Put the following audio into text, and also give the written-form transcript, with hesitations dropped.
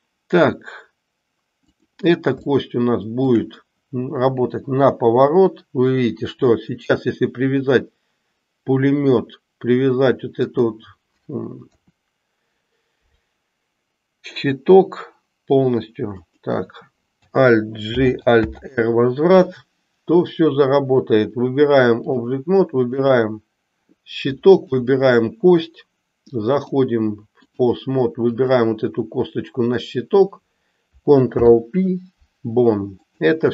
Так, эта кость у нас будет работать на поворот. Вы видите, что сейчас, если привязать пулемет, привязать вот этот вот щиток полностью, так, Alt-G, Alt-R возврат, то все заработает. Выбираем Object Mode, выбираем щиток, выбираем кость, заходим в Pose Mode, выбираем вот эту косточку на щиток, Ctrl-P, Bone. Это